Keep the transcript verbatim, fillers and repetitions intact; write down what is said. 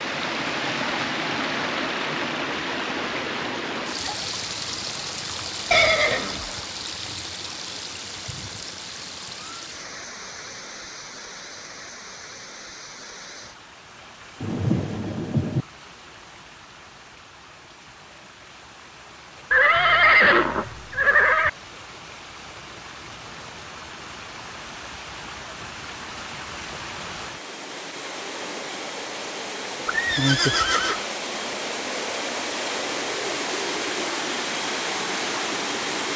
Itu.